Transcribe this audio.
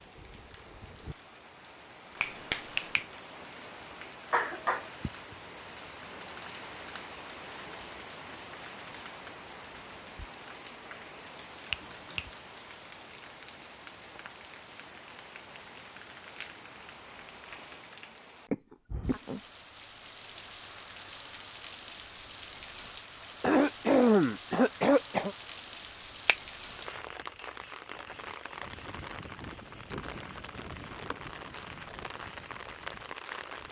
(no speech)